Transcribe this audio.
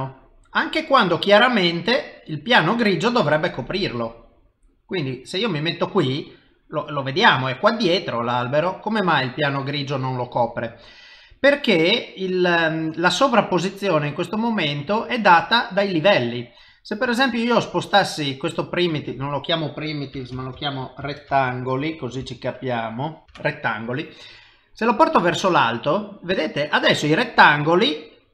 anche quando chiaramente il piano grigio dovrebbe coprirlo. Quindi se io mi metto qui, lo vediamo, è qua dietro l'albero. Come mai il piano grigio non lo copre? Perché la sovrapposizione in questo momento è data dai livelli. Se per esempio io spostassi questo primitive, non lo chiamo primitives ma lo chiamo rettangoli, così ci capiamo, rettangoli, se lo porto verso l'alto, vedete, adesso i rettangoli